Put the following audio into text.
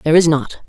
There is not.